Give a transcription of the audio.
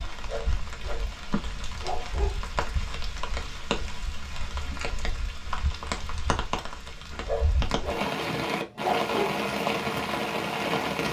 (no speech)